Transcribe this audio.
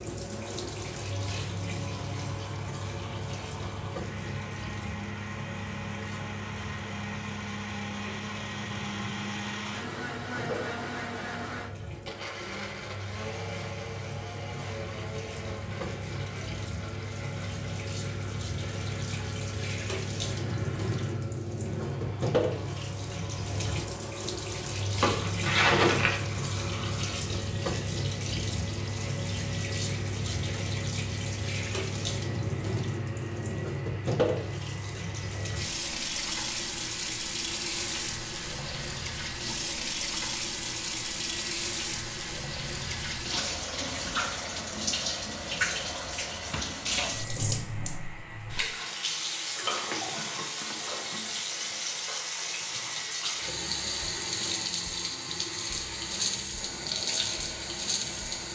(no speech)